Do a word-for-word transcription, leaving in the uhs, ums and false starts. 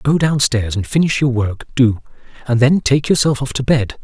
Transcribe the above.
Go downstairs and finish your work, do, and then take yourself off to bed.